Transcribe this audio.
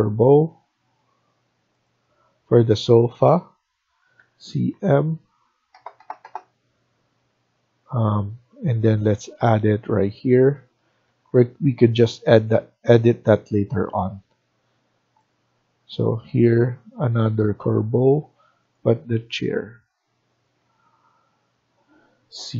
bow. For the sofa, CM. And then let's add it right here. We could just edit that later on. So here, another corbeau, but the chair.